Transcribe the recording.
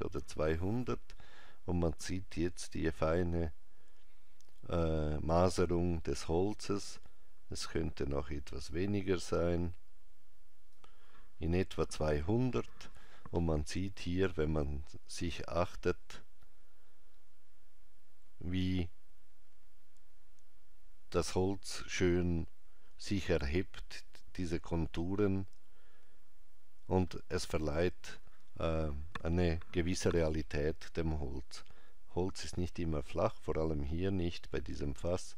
oder 200 und man sieht jetzt die feine Maserung des Holzes. Es könnte noch etwas weniger sein, in etwa 200, und man sieht hier, wenn man sich achtet, wie das Holz schön sich erhebt, diese Konturen, und es verleiht eine gewisse Realität dem Holz. Holz ist nicht immer flach, vor allem hier nicht bei diesem Fass.